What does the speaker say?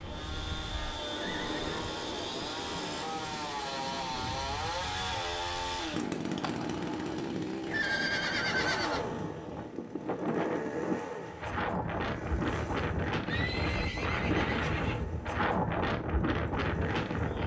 (no speech)